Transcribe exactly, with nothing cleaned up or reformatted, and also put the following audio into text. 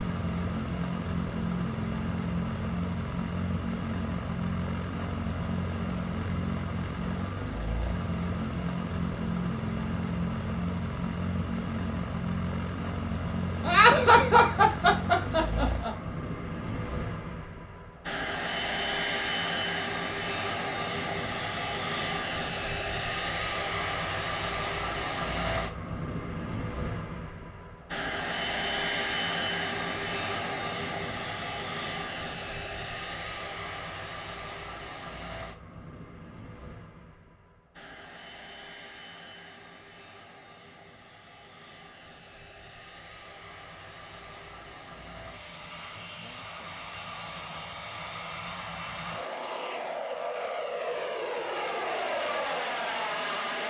(no speech)